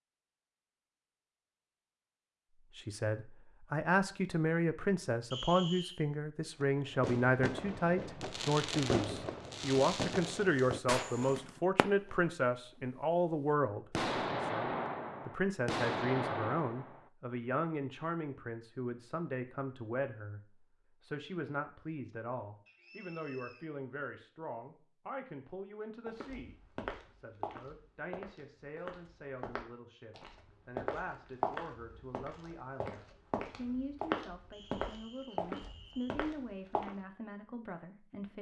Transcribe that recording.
She said, "I ask you to marry a princess upon whose finger this ring shall be neither too tight nor too loose." "You ought to consider yourself the most fortunate princess in all the world," he said. The princess had dreams of her own, of a young and charming prince who would someday come to wed her, so she was not pleased at all. "Even though you are feeling very strong, I can pull you into the sea," said the toad. Dionysia sailed and sailed in the little ship, and at last it bore her to a lovely island. He amused himself by teaching the little one, smoothing the way for my mathematical brother, and